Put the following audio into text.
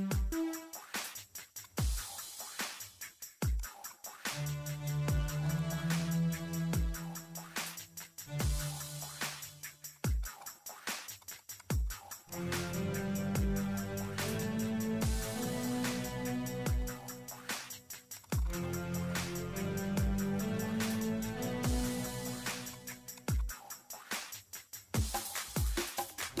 (no speech)